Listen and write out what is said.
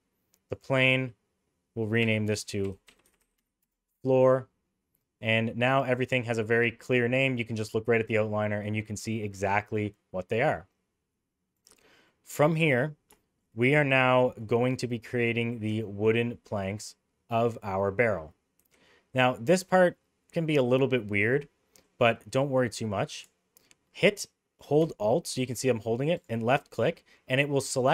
The plane, we'll rename this to floor. And now everything has a very clear name. You can just look right at the outliner and you can see exactly what they are. From here, we are now going to be creating the wooden planks of our barrel. Now, this part can be a little bit weird, but don't worry too much. Hold Alt so you can see I'm holding it, and left click, and it will select